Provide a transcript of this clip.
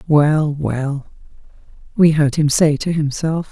Well, well, we heard him say to himself.